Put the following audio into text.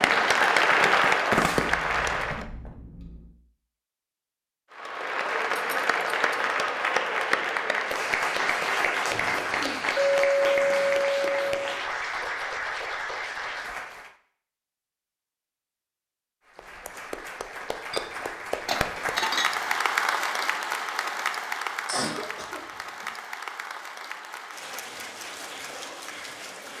(no speech)